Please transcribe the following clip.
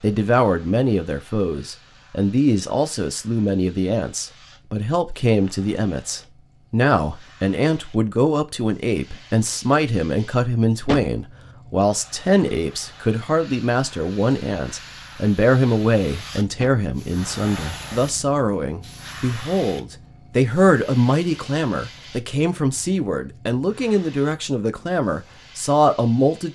They devoured many of their foes, and these also slew many of the ants, but help came to the emmets. Now, an ant would go up to an ape and smite him and cut him in twain, whilst 10 apes could hardly master one ant, and bear him away and tear him in sunder. Thus sorrowing, behold, they heard a mighty clamor that came from seaward, and looking in the direction of the clamor, saw a multitude